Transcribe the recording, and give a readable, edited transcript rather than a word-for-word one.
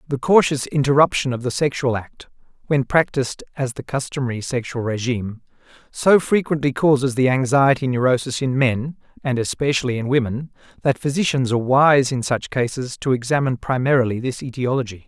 the cautious interruption of the sexual act, when practiced as the customary sexual regime, so frequently causes the anxiety neurosis in men, and especially in women, that physicians are wise in such cases to examine primarily this etiology.